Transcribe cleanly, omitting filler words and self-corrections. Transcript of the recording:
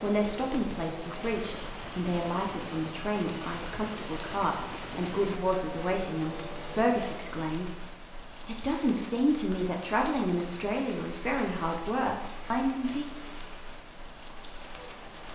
When their stopping place was reached, and they alighted from the train to find a comfortable cart and good horses awaiting them, Fergus exclaimed, "It doesn't seem to me that travelling in Australia is very hard work.